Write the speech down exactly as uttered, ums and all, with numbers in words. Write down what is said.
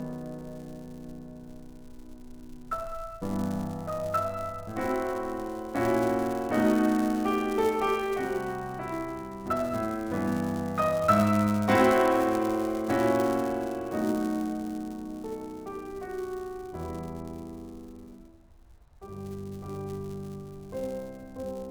(no speech)